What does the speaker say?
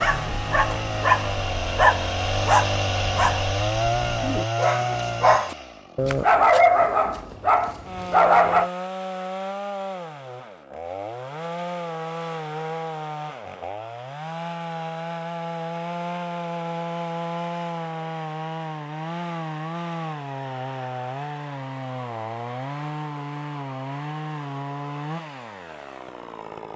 (no speech)